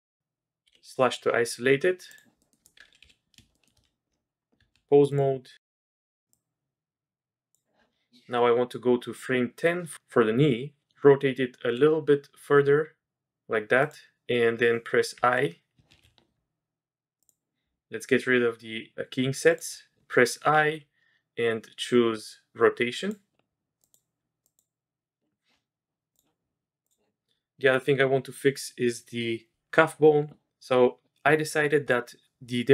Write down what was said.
/ to isolate it, pose mode. Now I want to go to frame 10 for the knee, rotate it a little bit further like that, and then press I. Let's get rid of the keying sets, press I and choose rotation. The other thing I want to fix is the calf bone. So I decided that the